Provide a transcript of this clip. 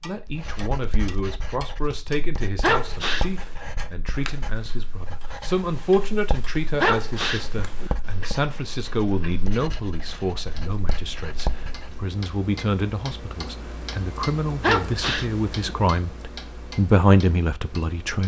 Let each one of you who is prosperous take into his house some chief, and treat him as his brother, some unfortunate, and treat her as his sister, and San Francisco will need no police force and no magistrates. The prisons will be turned into hospitals, and the criminal will disappear with his crime. Behind him he left a bloody trail.